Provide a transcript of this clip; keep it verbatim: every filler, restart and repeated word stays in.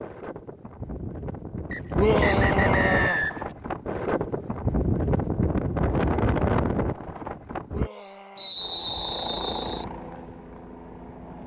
(no speech)